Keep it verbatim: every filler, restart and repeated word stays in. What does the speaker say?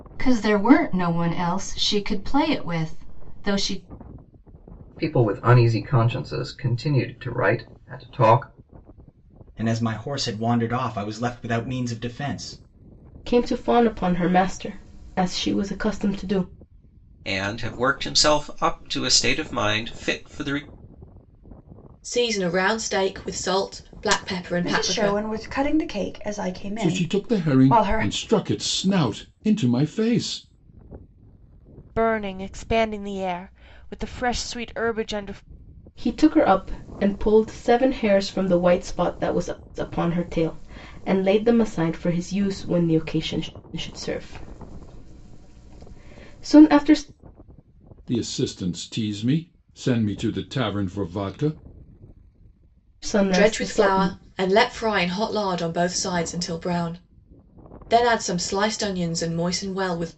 'Cause there weren't no one else she could play it with, though she... People with uneasy consciences continued to write and to talk. And as my horse had wandered off, I was left without means of defence. Came to fawn upon her master, as she was accustomed to do. And have worked himself up to a state of mind fit for the... Re Season a round steak with salt, black pepper and paprika. Missus Sherwin was cutting the cake as I came in. So she took the herring her... and struck its snout into my face. Burning, expanding the air, with the fresh sweet herbage under... He took her up and pulled seven hairs from the white spot that was upon her tail, and laid them aside for his use when the occasion sh should serve. Soon after... The assistants tease me, send me to the tavern for vodka. Dredge with flour and let fry in hot lard on both sides until brown. Then add some sliced onions and moisten well with